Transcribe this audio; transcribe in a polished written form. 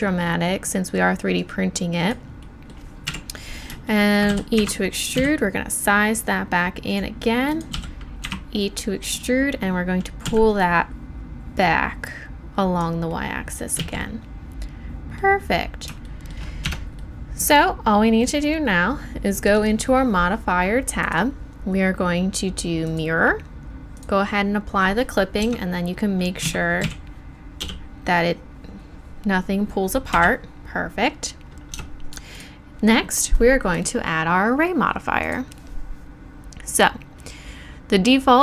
dramatic since we are 3D printing it. And E to extrude, we're going to size that back in again. E to extrude, and we're going to pull that back along the y-axis again. Perfect. So all we need to do now is go into our modifier tab. We are going to do mirror. Go ahead and apply the clipping, and then you can make sure that nothing pulls apart. Perfect. Next, we are going to add our array modifier. So the default